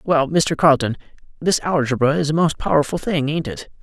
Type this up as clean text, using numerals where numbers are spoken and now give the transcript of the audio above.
Well, Mr. Carleton, this algebra is a most powerful thing, ain't it?